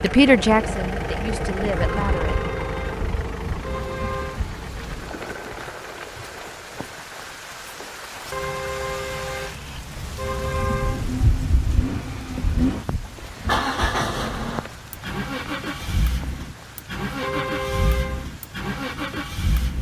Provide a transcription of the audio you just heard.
The Peter Jackson that used to live at Lattery.